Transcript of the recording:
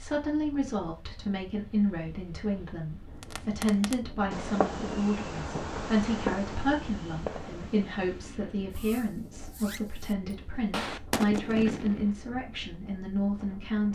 suddenly resolved to make an inroad into England, attended by some of the Baldwins, and he carried Perkin along with him in hopes that the appearance of the pretended prince might raise an insurrection in the northern counties